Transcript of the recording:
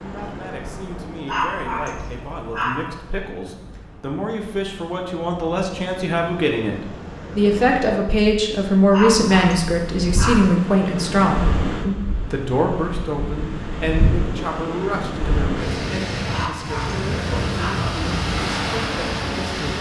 Mathematics seem to me very like a bottle of mixed pickles. The more you fish for what you want, the less chance you have of getting it. The effect of a page of her more recent manuscript is exceedingly quaint and strong. The door burst open, and the chopper rushed into the room.